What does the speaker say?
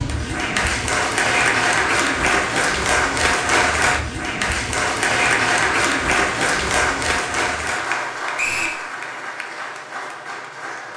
(no speech)